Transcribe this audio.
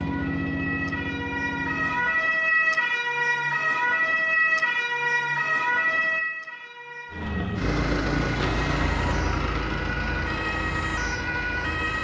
(no speech)